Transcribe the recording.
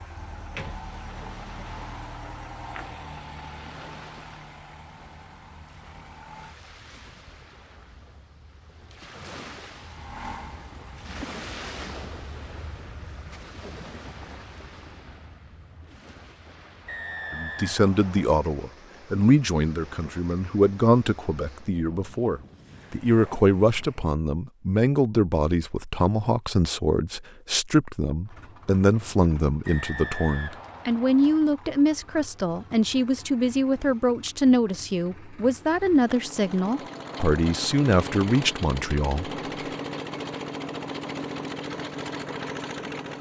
descended the Ottawa and rejoined their countrymen who had gone to Quebec the year before. The Iroquois rushed upon them, mangled their bodies with tomahawks and swords, stripped them, and then flung them into the torrent. And when you looked at Miss Crystal, and she was too busy with her brooch to notice you, was that another signal? Parties soon after reached Montreal.